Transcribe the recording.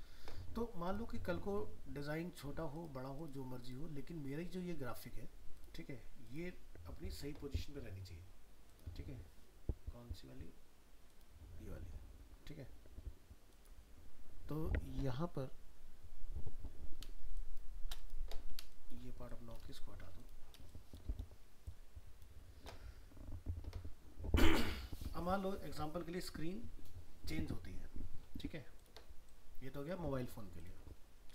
तो मान लो कि कल को डिज़ाइन छोटा हो बड़ा हो जो मर्जी हो, लेकिन मेरी जो ये ग्राफिक है, ठीक है, ये अपनी सही पोजीशन पे रहनी चाहिए, ठीक है। कौन सी वाली? ये वाली, ठीक है। तो यहाँ पर ये पार्ट अपना ओके, इसको हटा दो। अब मान लो एग्जांपल के लिए स्क्रीन चेंज होती है, ठीक है। ये तो हो गया मोबाइल फ़ोन के लिए।